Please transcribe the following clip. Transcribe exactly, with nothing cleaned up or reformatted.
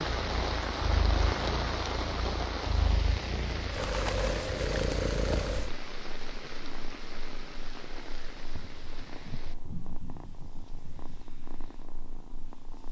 (no speech)